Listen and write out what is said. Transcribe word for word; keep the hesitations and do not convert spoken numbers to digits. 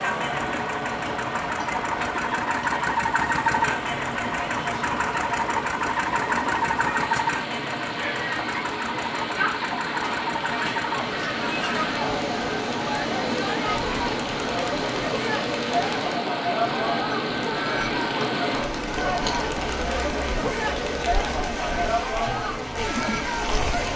(no speech)